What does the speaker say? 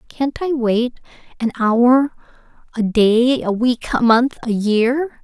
Can't I wait an hour, a day, a week, a month, a year?